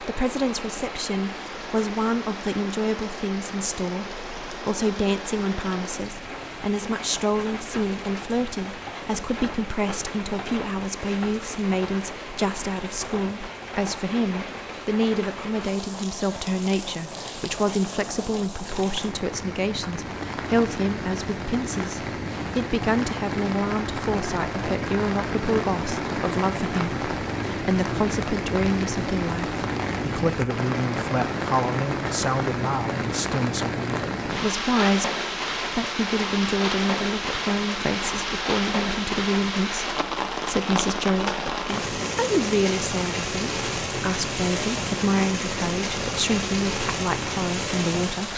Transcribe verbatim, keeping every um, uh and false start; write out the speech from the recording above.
The President's reception was one of the enjoyable things in store, also dancing on Parnassus, and as much strolling, singing and flirting as could be compressed into a few hours by youths and maidens just out of school. As for him, the need of accommodating himself to her nature, which was inflexible in proportion to its negations, held him as with pincers. He had begun to have an alarmed foresight of her irrevocable loss of love for him, and the consequent dreariness of their life. The click of the moving flat colonnade sounded loud in the stillness of the night. It was wise that he would have enjoyed another look at her own faces before he went into the ruins, said Missus Joe. Are you really so everything? Asked Daisy, admiring her courage, but shrinking with cat-like horror from the water.